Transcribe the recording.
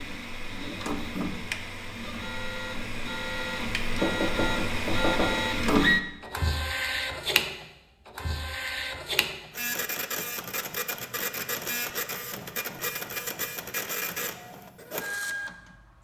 (no speech)